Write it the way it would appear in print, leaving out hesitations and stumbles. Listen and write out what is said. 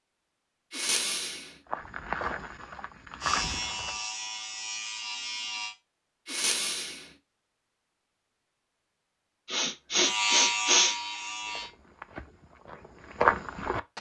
(no speech)